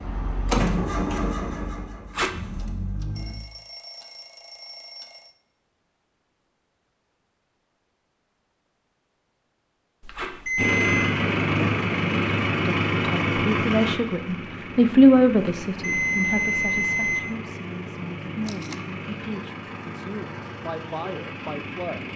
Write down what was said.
Horatio Britton, they flew over the city and had the satisfaction of seeing some of the morning and conclusion. Consumed by fire, by flood,